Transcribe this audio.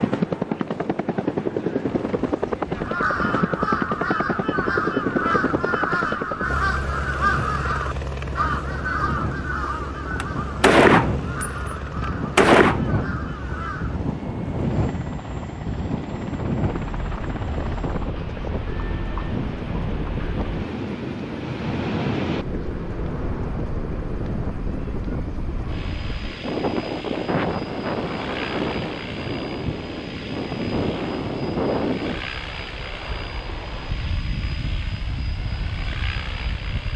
(no speech)